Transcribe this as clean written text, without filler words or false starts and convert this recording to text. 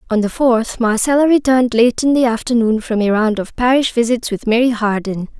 On the 4th, Marcella returned late in the afternoon from a round of parish visits with Mary Harden.